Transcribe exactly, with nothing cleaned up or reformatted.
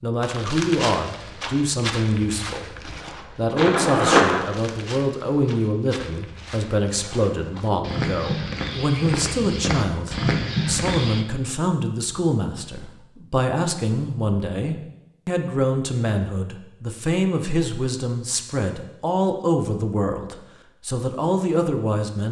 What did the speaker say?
No matter who you are, do something useful. That old sophistry about the world owing you a living has been exploded long ago. When he was still a child, Solomon confounded the schoolmaster by asking, one day, he had grown to manhood. The fame of his wisdom spread all over the world, so that all the other wise men